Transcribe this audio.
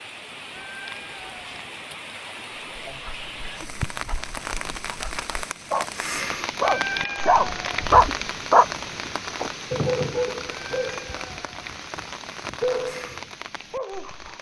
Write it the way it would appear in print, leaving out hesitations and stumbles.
(no speech)